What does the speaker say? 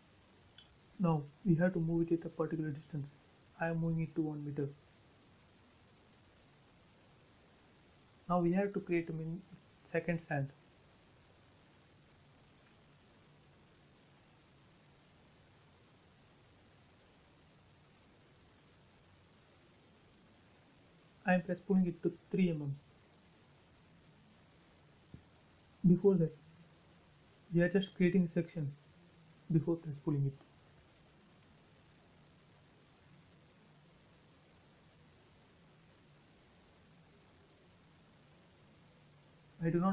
Now we have to move it a particular distance. I am moving it to 1 meter. Now we have to create a second sand. I am press pulling it to 3 mm. Before that, we are just creating a section before press pulling it. I do not